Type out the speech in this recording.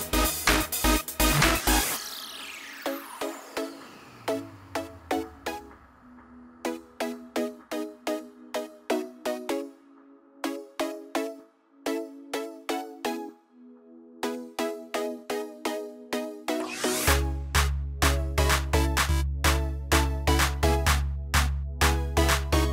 (no speech)